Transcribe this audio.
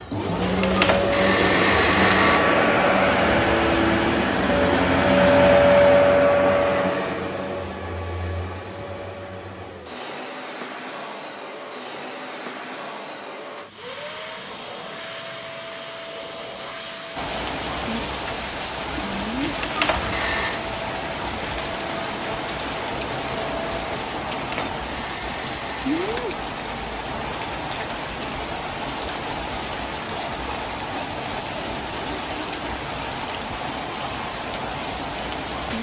(no speech)